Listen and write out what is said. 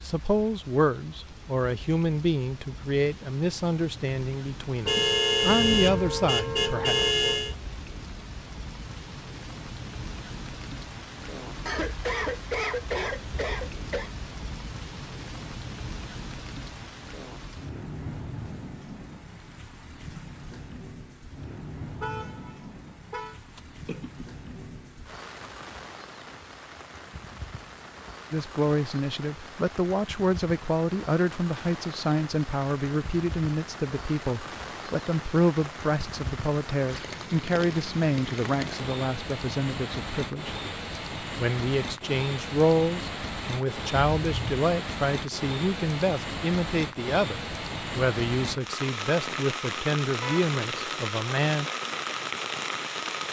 Suppose words, or a human being, to create a misunderstanding between us. On the other side, perhaps. This glorious initiative, let the watchwords of equality uttered from the heights of science and power be repeated in the midst of the people. Let them thrill the breasts of the proletaires, and carry dismay into the ranks of the last representatives of privilege. When we exchange roles, and with childish delight try to see who can best imitate the other, whether you succeed best with the tender vehemence of a man